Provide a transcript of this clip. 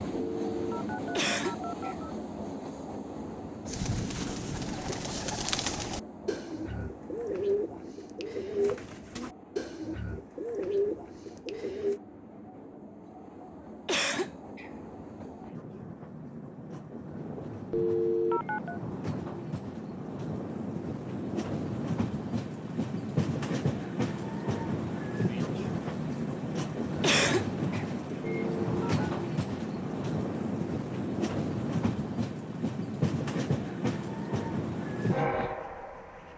(no speech)